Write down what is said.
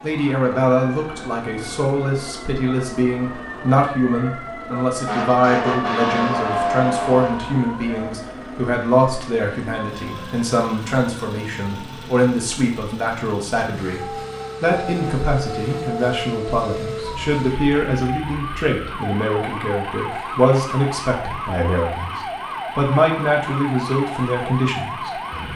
Lady Arabella looked like a soulless, pitiless being, not human, unless it revived old legends of transformed human beings who had lost their humanity in some transformation or in the sweep of natural savagery. That incapacity in national politics should appear as a leading trait in American character was unexpected by Americans, but might naturally result from their conditions.